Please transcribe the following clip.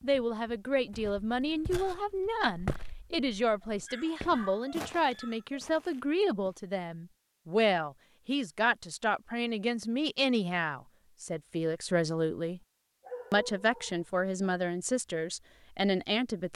They will have a great deal of money and you will have none. It is your place to be humble and to try to make yourself agreeable to them." "Well, he's got to stop praying against me anyhow," said Felix resolutely. Much affection for his mother and sisters, and an antipathy